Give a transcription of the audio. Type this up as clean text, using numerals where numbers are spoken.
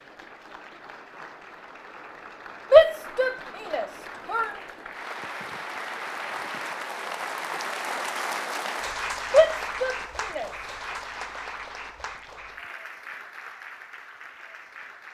Mr. Penis, turn. Mr. Penis.